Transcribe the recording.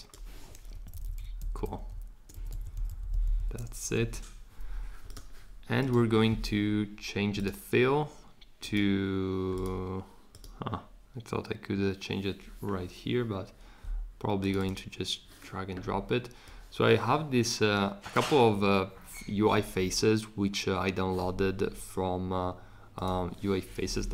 Cool. That's it. And we're going to change the fill to, I thought I could change it right here, but probably going to just drag and drop it. So I have this a couple of UI faces which I downloaded from UI faces